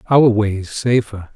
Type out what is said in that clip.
our way is safer.